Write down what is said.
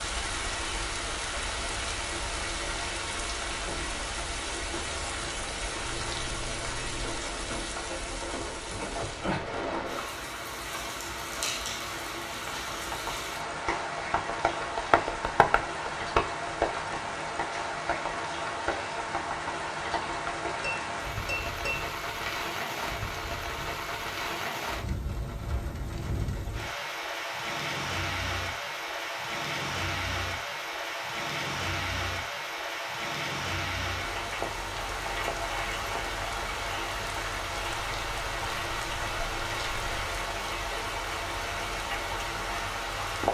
(no speech)